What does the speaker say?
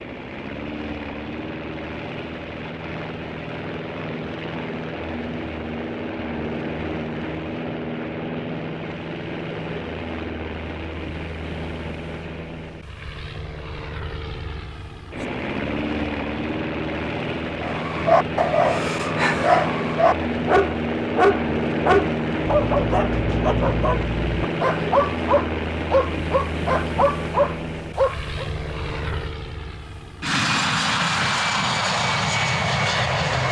(no speech)